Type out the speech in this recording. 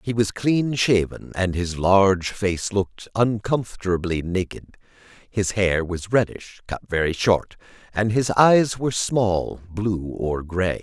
He was clean-shaven, and his large face looked uncomfortably naked. His hair was reddish, cut very short, and his eyes were small, blue or gray.